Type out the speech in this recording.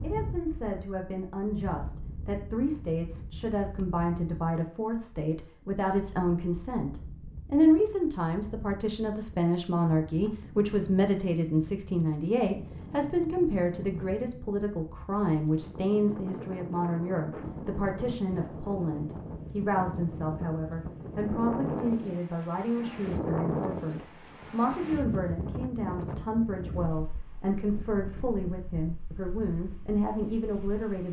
It has been said to have been unjust that 3 states should have combined to divide a 4th state without its own consent. And in recent times, the partition of the Spanish monarchy, which was meditated in 1698, has been compared to the greatest political crime which stains the history of modern Europe, the partition of Poland. He roused himself, however, and promptly communicated by writing with Shrewsbury and Orford. Montague and Vernon came down to Tunbridge Wells and conferred fully with him. Her wounds, and having even obliterated